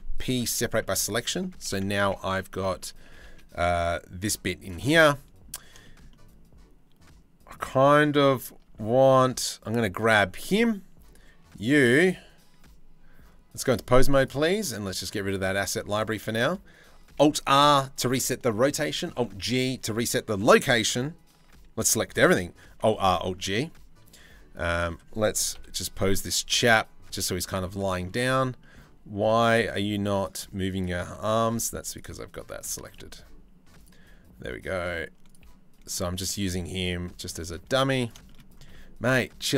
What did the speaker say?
P separate by selection. So now I've got this bit in here. I kind of want, I'm going to grab him, you. Let's go into pose mode, please. And let's just get rid of that asset library for now. Alt R to reset the rotation. Alt G to reset the location. Let's select everything. Alt R, Alt G. Let's just pose this chap just so he's kind of lying down. Why are you not moving your arms? That's because I've got that selected. There we go. So I'm just using him just as a dummy. Mate, chill.